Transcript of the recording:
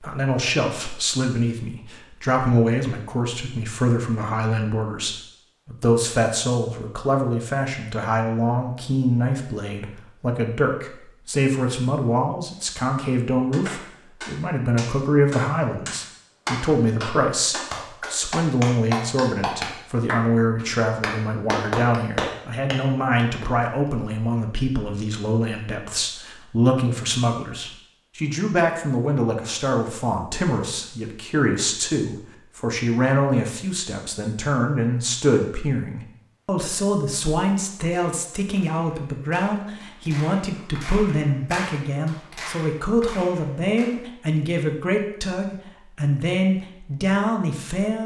A continental shelf slid beneath me, dropping away as my course took me further from the highland borders. But those fat soles were cleverly fashioned to hide a long, keen knife blade, like a dirk. Save for its mud walls, its concave dome roof, it might have been a cookery of the Highlands. He told me the price, swindlingly exorbitant for the unwary traveler who might wander down here. I had no mind to pry openly among the people of these lowland depths, looking for smugglers. She drew back from the window like a startled fawn, timorous yet curious too, for she ran only a few steps, then turned and stood peering. Also the swine's tail sticking out of the ground, he wanted to pull them back again, so he caught hold of them and gave a great tug, and then down he fell.